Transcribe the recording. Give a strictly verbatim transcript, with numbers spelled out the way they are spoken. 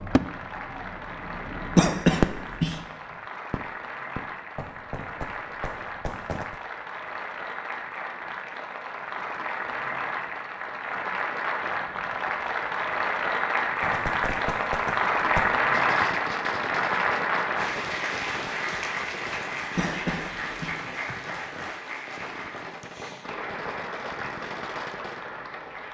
(no speech)